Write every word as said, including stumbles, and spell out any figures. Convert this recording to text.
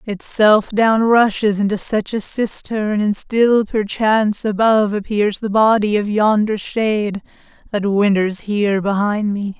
Itself down rushes into such a cistern, and still perchance above appears the body of yonder shade that winters here behind me.